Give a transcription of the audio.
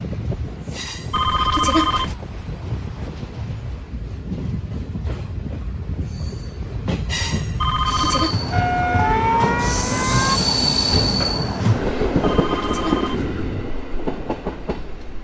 Kitchen.